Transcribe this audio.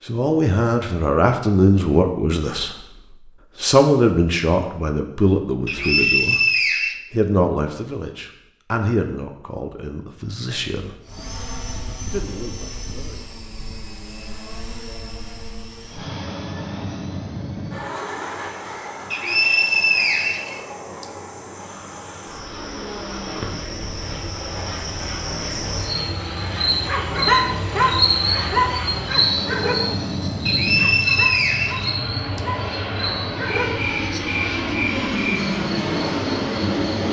So all we had for our afternoon's work was this. Someone had been shot by the bullet that went through the door. He had not left the village, and he had not called in the physician. He didn't live there.